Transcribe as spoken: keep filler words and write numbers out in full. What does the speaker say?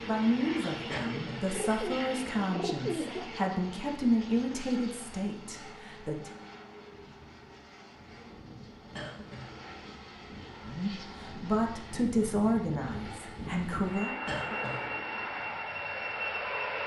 By means of them, the sufferer's conscience had been kept in an irritated state. The but to disorganize and correct